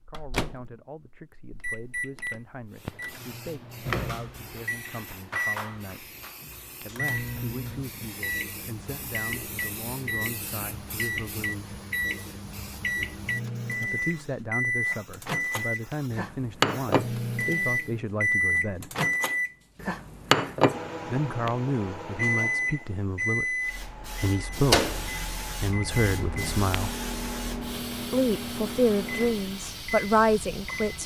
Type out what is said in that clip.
Carl recounted all the tricks he had played to his friend Heinrich, who begged to be allowed to bear him company the following night. At last he went to his easel and sat down with a long-drawn sigh to his lagoon. The two sat down to their supper, and by the time they had finished their wine, they thought they should like to go to bed. Then Carl knew that he might speak to him of Lilith, and he spoke, and was heard with a smile. Sleep, fulfilled dreams, but rising quits